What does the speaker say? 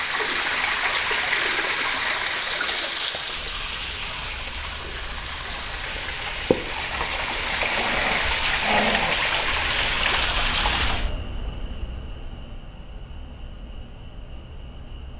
(no speech)